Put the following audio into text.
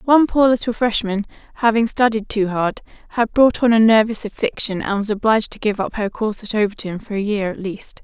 One poor little freshman, having studied too hard, had brought on a nervous affliction and was obliged to give up her course at Overton for a year at least.